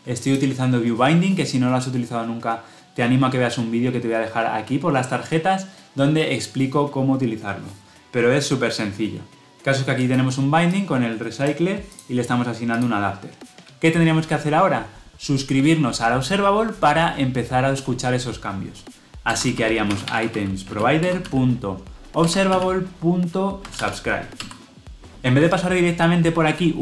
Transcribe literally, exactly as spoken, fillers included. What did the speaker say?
Estoy utilizando View Binding, que si no lo has utilizado nunca te animo a que veas un vídeo que te voy a dejar aquí por las tarjetas donde explico cómo utilizarlo, pero es súper sencillo. El caso es que aquí tenemos un binding con el Recycler y le estamos asignando un adapter. ¿Qué tendríamos que hacer ahora? Suscribirnos a la Observable para empezar a escuchar esos cambios. Así que haríamos itemsprovider.observable.subscribe. En vez de pasar directamente por aquí